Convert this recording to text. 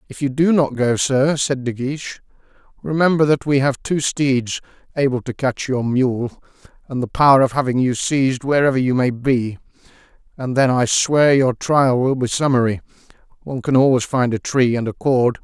"If you do not go, sir," said De Guiche, "remember that we have 2 steeds able to catch your mule, and the power of having you seized wherever you may be, and then I swear your trial will be summary. One can always find a tree and a cord